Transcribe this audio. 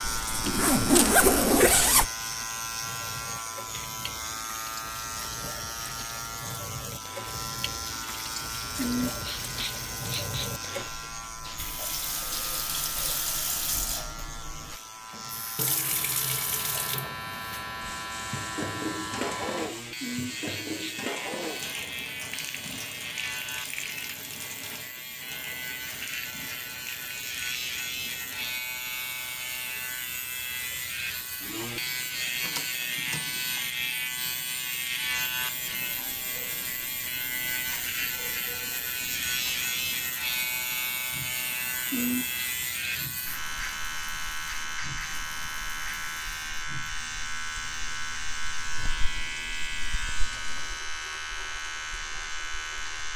(no speech)